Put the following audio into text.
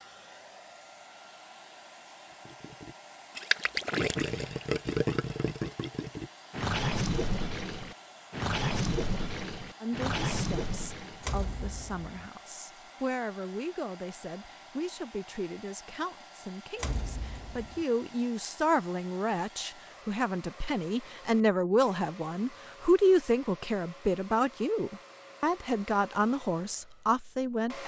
Under the steps of the summer house. "Wherever we go," they said, "we shall be treated as counts and kings, but you starveling wretch, who haven't a penny, and never will have one, who do you think will care a bit about you?" When the lad had got on the horse, off they went